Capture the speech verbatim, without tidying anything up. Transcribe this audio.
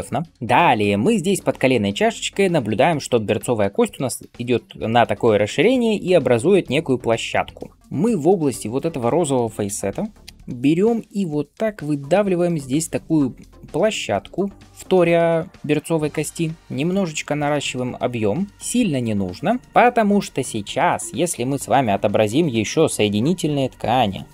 Далее мы здесь под коленной чашечкой наблюдаем, что берцовая кость у нас идет на такое расширение и образует некую площадку. Мы в области вот этого розового фейсета берем и вот так выдавливаем здесь такую площадку, вторя берцовой кости. Немножечко наращиваем объем, сильно не нужно, потому что сейчас, если мы с вами отобразим еще соединительные ткани,